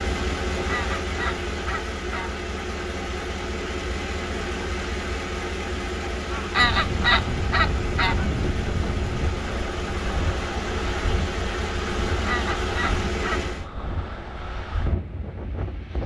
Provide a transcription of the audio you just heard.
(no speech)